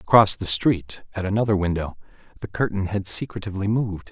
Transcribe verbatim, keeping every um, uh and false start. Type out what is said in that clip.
Across the street, at another window, the curtain had secretively moved.